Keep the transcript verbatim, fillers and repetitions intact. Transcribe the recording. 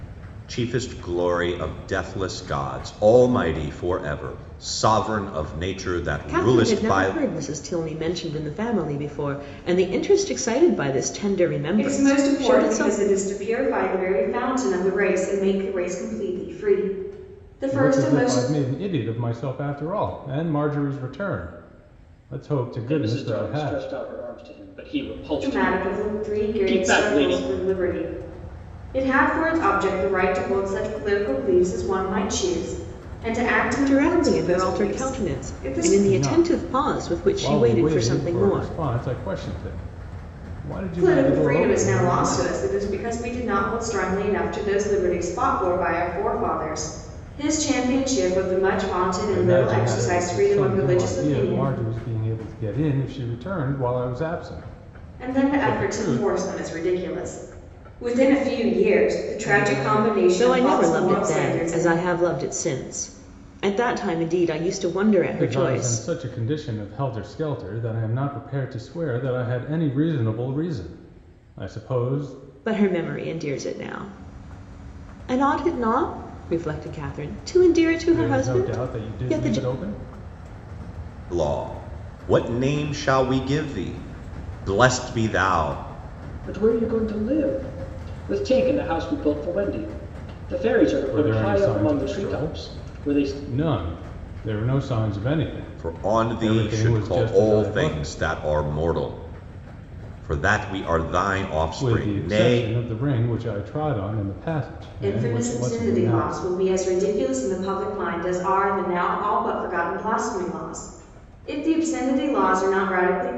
Chiefest glory of deathless gods, almighty forever, sovereign of nature that Catherine rulest by... Catherine had never heard Missus Tilney mentioned in the family before, and the interest excited by this tender remembrance... It is most important because it is to purify the very fountain of the race and make the race completely free. The first and most... I've made an idiot of myself after all, and Marjorie's return. Let's hope to goodness that I have. Stretched out her arms to him, but he repulsed her. Dramatic of the three great struggles for liberty. It had for its object the right to hold such political beliefs as one might choose, and to act in directly in her altered countenance, and in the attentive pause with which she waited for something more. Response, I questioned it. Why did you Political freedom is now lost to us. It is because we did not hold strongly enough to those liberties fought for by our forefathers. His championship of the much vaunted and little exercised freedom of religious opinion. Marjorie was being able to get in if she returned while I was absent. And then the effort to enforce them is ridiculous. Within a few years, the tragic combination Though of I never loved it then, as I have loved it since. At that time, indeed, I used to wonder at her choice. I was in such a condition of helter-skelter that I am not prepared to swear that I had any reasonable reason. I suppose... But her memory endears it now. And ought it not, reflected Catherine, to endear it to her husband? There is no doubt that you did Yet leave the... it open? Law, what name shall we give thee? Blessed be thou. But where are you going to live? With Tink in the house we built for Wendy. The fairies are to put it high up among the treetops. Were they... None. There were no signs of anything. For on thee should call all things that are mortal. For that we are thine offspring. With the exception of the ring which I trod on in the passage. Infamous obscenity laws will be as ridiculous in the public mind as are the now all but forgotten blasphemy laws. If the obscenity laws are not radically